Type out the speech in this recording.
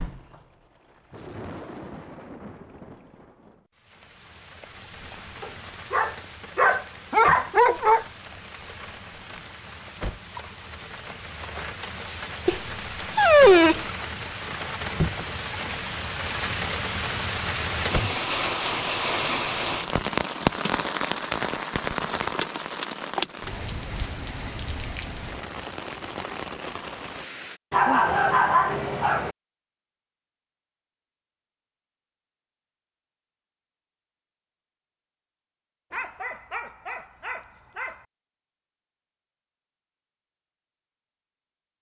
(no speech)